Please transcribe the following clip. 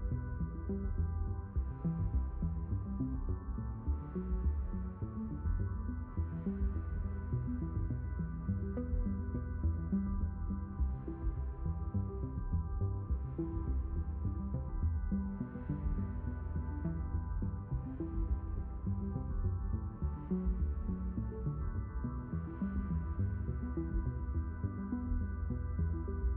(no speech)